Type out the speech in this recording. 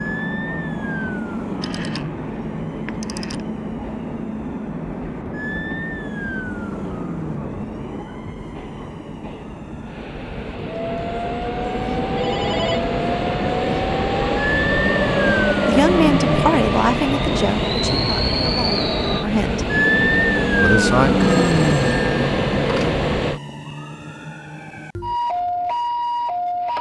The young man departed, laughing at the joke, which he thought would be alone or hint. What is sign?